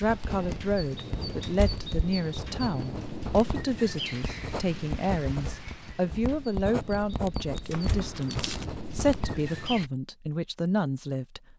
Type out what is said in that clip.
drab-coloured road that led to the nearest town offered to visitors taking airings a view of a low brown object in the distance, said to be the convent in which the nuns lived,